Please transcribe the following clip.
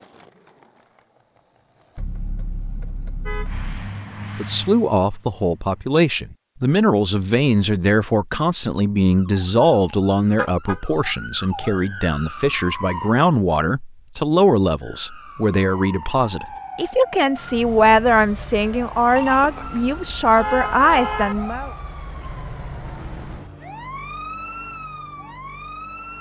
but slew off the whole population. The minerals of veins are therefore constantly being dissolved along their upper portions and carried down the fissures by groundwater to lower levels, where they are redeposited. If you can't see whether I'm singing or not, you've sharper eyes than most.